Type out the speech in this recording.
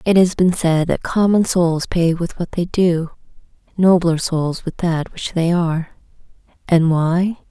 It has been said that common souls pay with what they do, nobler souls with that which they are. And why?